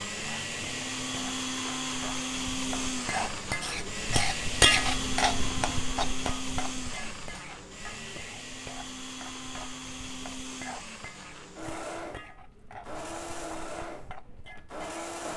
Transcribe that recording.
(no speech)